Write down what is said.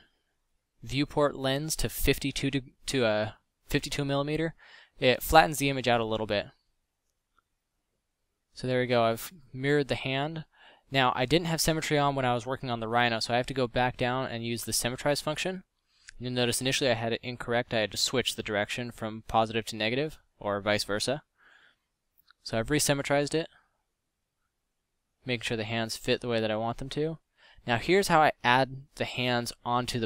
viewport lens to 52 millimeter, it flattens the image out a little bit. So there we go. I've mirrored the hand. Now I didn't have symmetry on when I was working on the Rhino, so I have to go back down and use the symmetrize function. You'll notice initially I had it incorrect. I had to switch the direction from positive to negative, or vice versa. So I've resymmetrized it, making sure the hands fit the way that I want them to. Now here's how I add the hands onto the